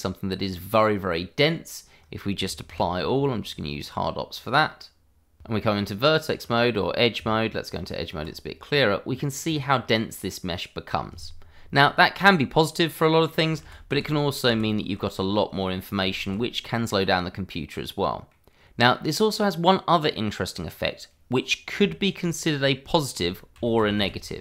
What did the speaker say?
something that is very, very dense. If we just apply all, I'm just going to use hard ops for that. And we come into vertex mode or edge mode. Let's go into edge mode, it's a bit clearer. We can see how dense this mesh becomes. Now, that can be positive for a lot of things, but it can also mean that you've got a lot more information, which can slow down the computer as well. Now, this also has one other interesting effect, which could be considered a positive or a negative.